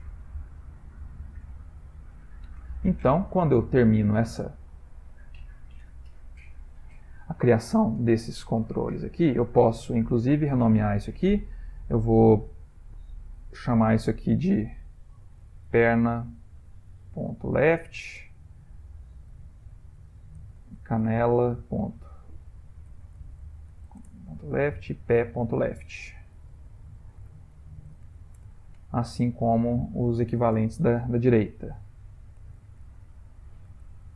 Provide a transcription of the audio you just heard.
Então, quando eu termino a criação desses controles aqui, eu posso inclusive renomear isso aqui. Eu vou chamar isso aqui de perna.left, canela.left e pé.left. Assim como os equivalentes da direita.